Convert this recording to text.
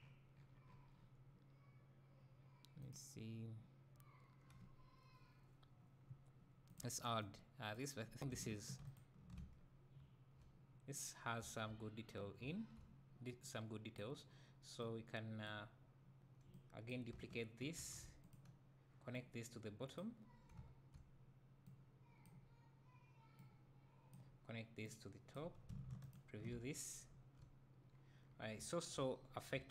Let's see. It's odd. This, I think this has some good detail in some good details. So we can again duplicate this, connect this to the bottom, connect this to the top, preview this. It's also affecting